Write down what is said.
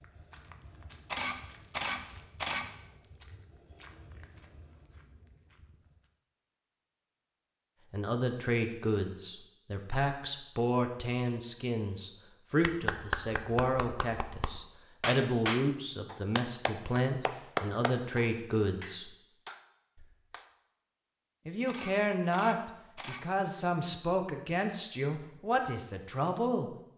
and other trade goods. Their packs bore tanned skins, fruit of the saguaro cactus, edible roots of the mescal plant, and other trade goods. If you care not, because some spoke against you, what is the trouble?